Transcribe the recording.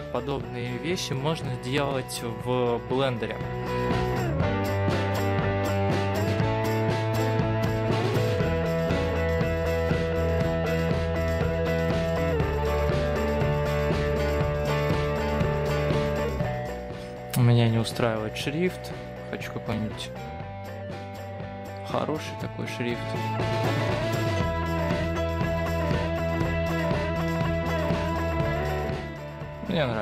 Подобные вещи можно сделать в блендере. Меня не устраивает шрифт. Хочу какой-нибудь хороший такой шрифт. Мне нравится.